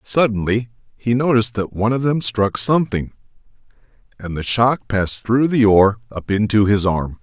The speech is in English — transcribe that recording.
Suddenly, he noticed that one of them struck something, and the shock passed through the oar up into his arm.